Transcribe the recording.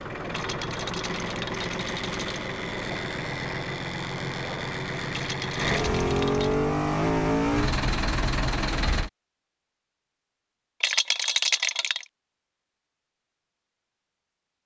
(no speech)